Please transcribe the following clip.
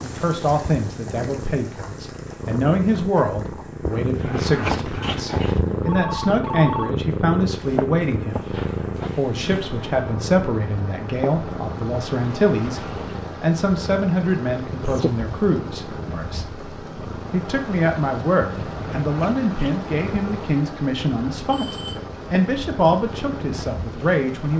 cursed all things that dabbled petticoats, and knowing his world, waited for the signal to pass. In that snug anchorage he found his fleet awaiting him, 4 ships which had been separated in that gale off the Lesser Antilles, and some 700 men composing their crews, Morris. He took me at my word, and the London pimp gave him the king's commission on the spot, and Bishop all but choked hisself with rage when he